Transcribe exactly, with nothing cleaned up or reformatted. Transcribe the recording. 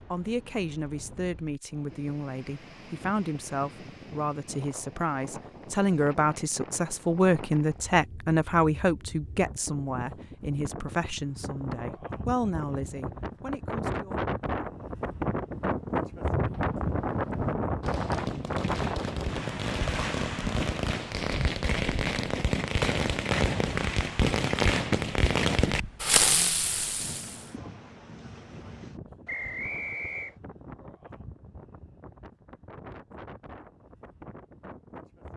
On the occasion of his third meeting with the young lady, he found himself, rather to his surprise, telling her about his successful work in the tech and of how he hoped to get somewhere in his profession someday. Well now, Lizzie, when it comes to your...